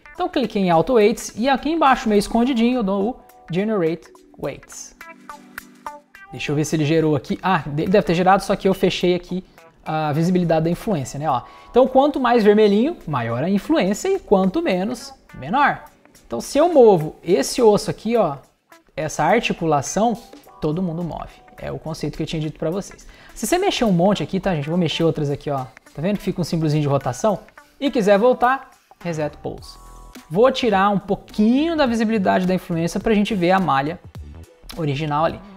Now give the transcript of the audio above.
Então cliquei em Auto Weights e aqui embaixo, meio escondidinho, eu dou o Generate Weights. Deixa eu ver se ele gerou aqui. Ah, deve ter gerado, só que eu fechei aqui a visibilidade da influência, né? Ó. Então quanto mais vermelhinho, maior a influência e quanto menos, menor. Então se eu movo esse osso aqui, ó, essa articulação, todo mundo move. É o conceito que eu tinha dito pra vocês. Se você mexer um monte aqui, tá, gente? Vou mexer outras aqui, ó. Tá vendo que fica um símbolozinho de rotação? E quiser voltar, Reset Pose. Vou tirar um pouquinho da visibilidade da influência pra gente ver a malha original ali.